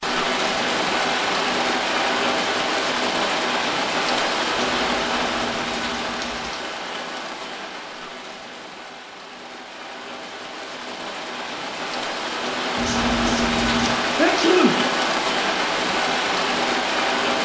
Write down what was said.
Excellent!